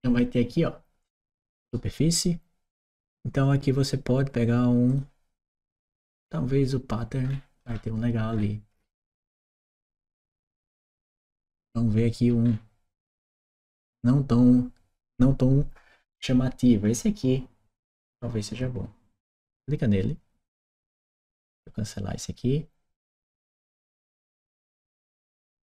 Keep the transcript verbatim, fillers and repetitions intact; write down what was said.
Então vai ter aqui, ó, superfície. Então aqui você pode pegar um, talvez o pattern, vai ter um legal ali. Vamos ver aqui um não tão, não tão chamativo. Esse aqui talvez seja bom. Clica nele. Vou cancelar esse aqui.